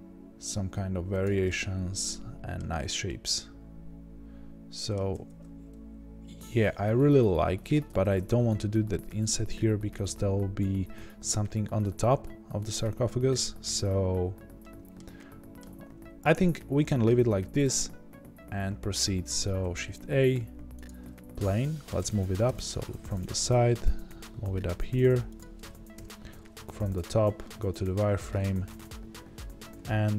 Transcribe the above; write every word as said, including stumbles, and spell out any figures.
some kind of variations and nice shapes. So yeah, I really like it, but I don't want to do that inset here because there will be something on the top of the sarcophagus. So I think we can leave it like this and proceed. So Shift A, plane, let's move it up. So from the side, move it up here. From the top, go to the wireframe and